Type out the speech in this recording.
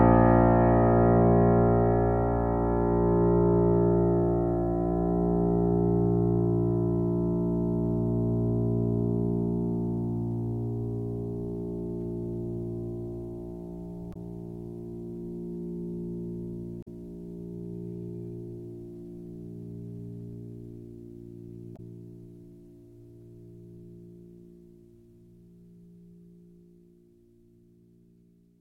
(no speech)